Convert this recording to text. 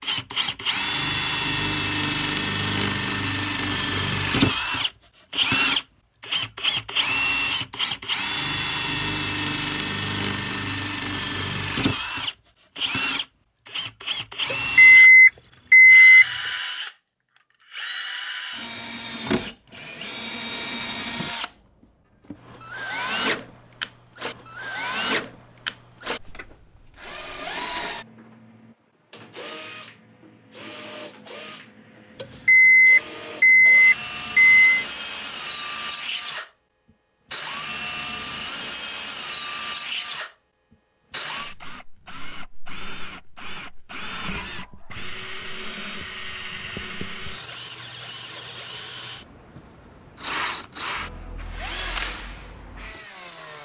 (no speech)